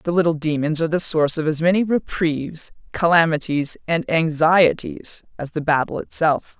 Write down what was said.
The little demons are the source of as many reprieves, calamities, and anxieties as the battle itself.